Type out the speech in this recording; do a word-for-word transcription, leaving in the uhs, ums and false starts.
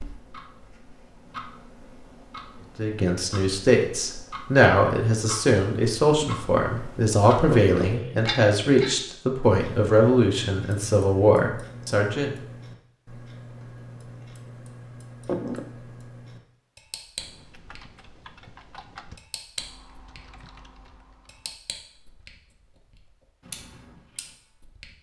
against new states. Now it has assumed a social form, is all-prevailing, and has reached the point of revolution and civil war. Sergeant.